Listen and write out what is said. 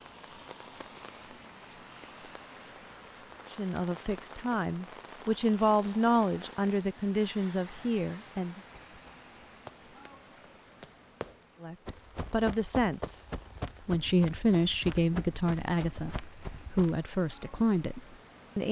Of a fixed time, which involves knowledge under the conditions of here and but of the sense. When she had finished she gave the guitar to Agatha, who at first declined it.